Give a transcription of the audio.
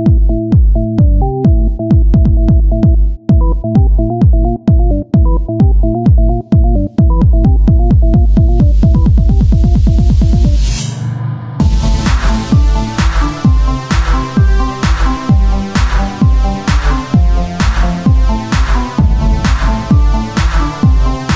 (no speech)